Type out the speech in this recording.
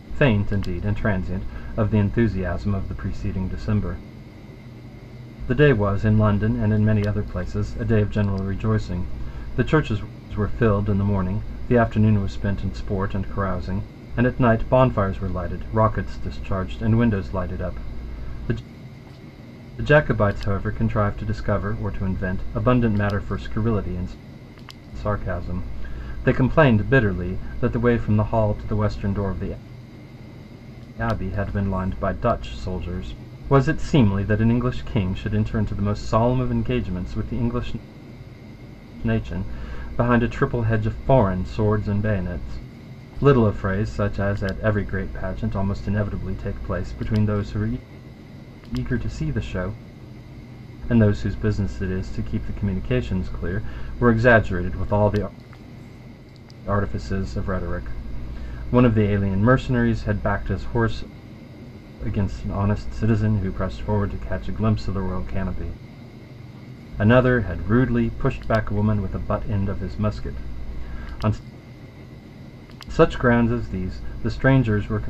faint indeed and transient, of the enthusiasm of the preceding December. The day was, in London and in many other places, a day of general rejoicing. The churches were filled in the morning, the afternoon was spent in sport and carousing, and at night bonfires were lighted, rockets discharged, and windows lighted up. The Jacobites, however, contrived to discover, or to invent, abundant matter for scurrility and sarcasm. They complained bitterly that the way from the hall to the western door of the abbey had been lined by Dutch soldiers. Was it seemly that an English king should enter into the most solemn of engagements with the English nation behind a triple hedge of foreign swords and bayonets? Little a phrase, such as at every great pageant almost inevitably take place between those who are eager to see the show and those whose business it is to keep the communications clear, were exaggerated with all the artifices of rhetoric. One of the alien mercenaries had backed his horse against an honest citizen who pressed forward to catch a glimpse of the royal canopy. Another had rudely pushed back a woman with the butt end of his musket. On such grounds as these, the strangers were